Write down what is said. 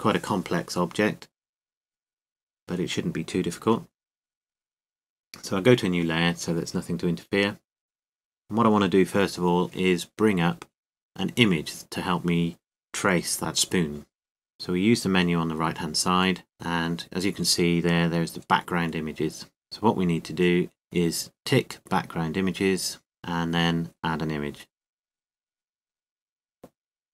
quite a complex object, but it shouldn't be too difficult. So I'll go to a new layer so there's nothing to interfere. And what I want to do first of all is bring up an image to help me trace that spoon. So we use the menu on the right hand side, and as you can see there's the background images. So what we need to do is tick background images and then add an image.